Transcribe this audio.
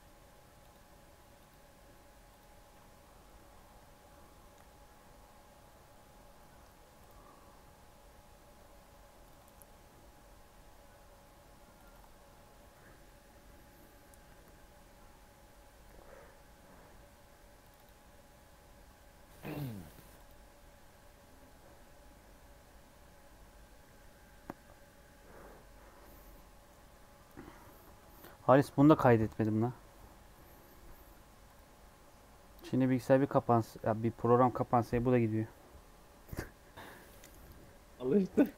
Halis bunu da kaydetmedim lan. Şimdi bilgisayar bir kapansın, ya bir program kapansa bu da gidiyor. Allah işte.